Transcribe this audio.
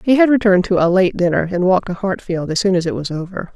He had returned to a late dinner in Walker Hartfield as soon as it was over.